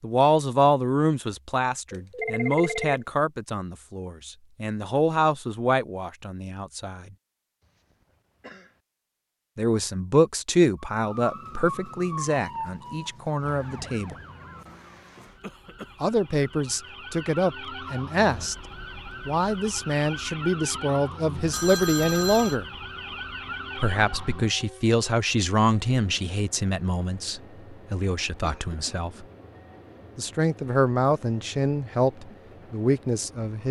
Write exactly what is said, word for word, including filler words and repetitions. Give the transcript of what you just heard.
The walls of all the rooms was plastered, and most had carpets on the floors, and the whole house was whitewashed on the outside. There was some books, too, piled up perfectly exact on each corner of the table. Other papers took it up and asked why this man should be despoiled of his liberty any longer. Perhaps because she feels how she's wronged him, she hates him at moments, Alyosha thought to himself. The strength of her mouth and chin helped the weakness of his